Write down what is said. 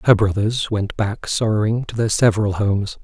Her brothers went back sorrowing to their several homes.